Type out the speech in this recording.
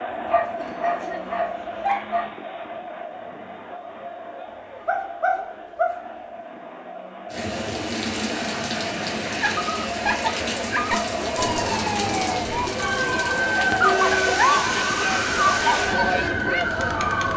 (no speech)